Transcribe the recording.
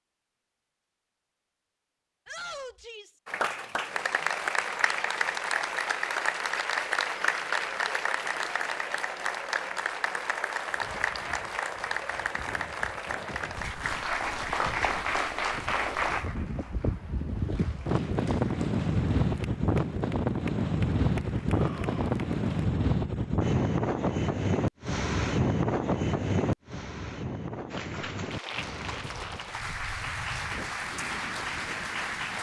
Oh, jeez!